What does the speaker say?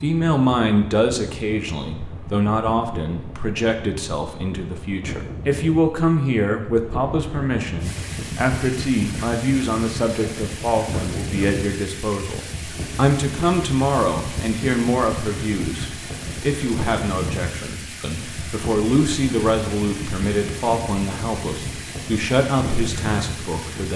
Female mind does occasionally, though not often, project itself into the future. If you will come here, with Papa's permission, after tea, my views on the subject of Falkland will be at your disposal. I'm to come tomorrow and hear more of her views, if you have no objection, before Lucy the Resolute permitted Falkland the Helpless to shut up his task book for the